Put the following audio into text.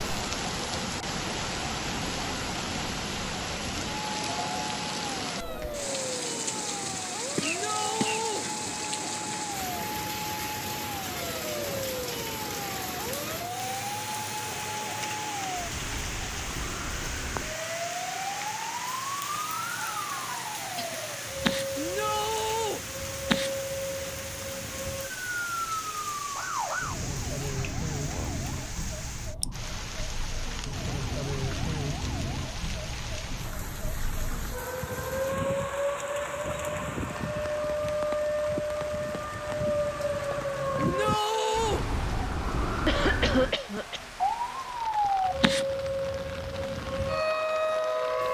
(no speech)